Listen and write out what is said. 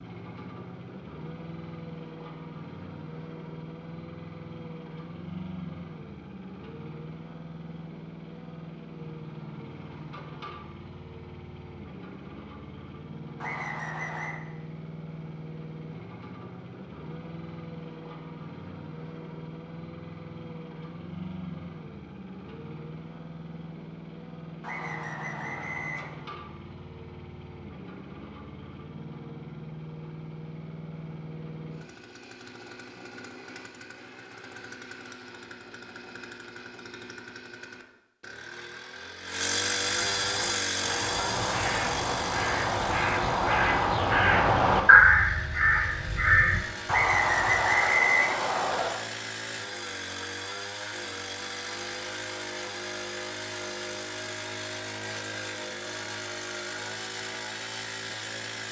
(no speech)